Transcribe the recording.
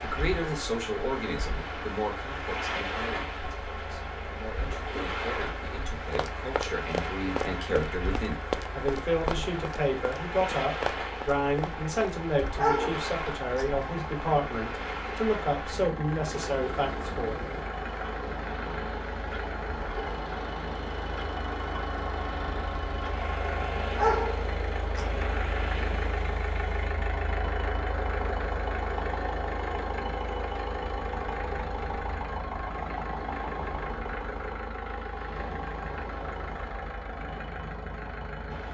The greater the social organism, the more complex and varied the more intricately varied the interplay of culture and breed and character within. Having filled the sheet of paper, he got up, rang, and sent a note to the Chief Secretary of his department to look up certain necessary facts for him.